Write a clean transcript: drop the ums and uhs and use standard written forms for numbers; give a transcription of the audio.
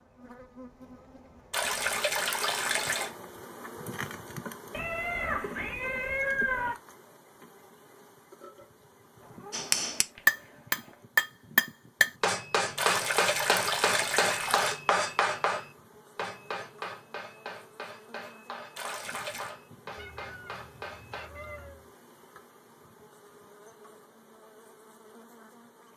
(no speech)